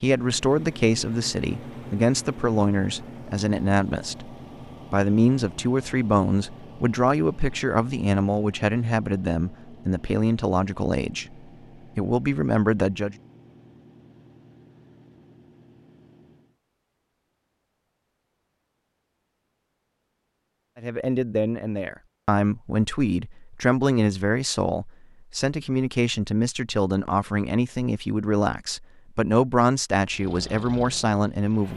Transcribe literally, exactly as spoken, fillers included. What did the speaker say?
He had restored the case of the city against the purloiners as an anatomist, by the means of two or three bones, would draw you a picture of the animal which had inhabited them in the paleontological age. It will be remembered that Judge have ended then and there. Time when Tweed, trembling in his very soul, sent a communication to Mister Tilden offering anything if he would relax, but no bronze statue was ever more silent and immovable.